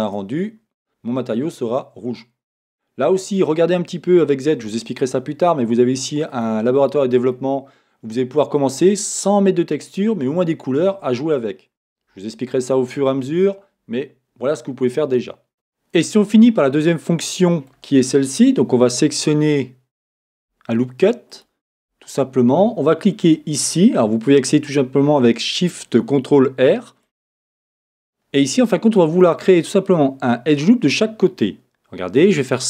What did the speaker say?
un rendu, mon matériau sera rouge. Là aussi, regardez un petit peu avec Z, je vous expliquerai ça plus tard, mais vous avez ici un laboratoire de développement où vous allez pouvoir commencer sans mettre de texture, mais au moins des couleurs à jouer avec. Je vous expliquerai ça au fur et à mesure, mais voilà ce que vous pouvez faire déjà. Et si on finit par la deuxième fonction qui est celle-ci, donc on va sélectionner un loop cut, tout simplement, on va cliquer ici, alors vous pouvez accéder tout simplement avec Shift Ctrl R, et ici en fin de compte on va vouloir créer tout simplement un edge loop de chaque côté. Regardez, je vais faire